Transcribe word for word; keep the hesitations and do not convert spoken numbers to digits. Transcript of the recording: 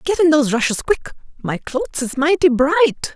Get in those rushes quick. My clothes is mighty bright.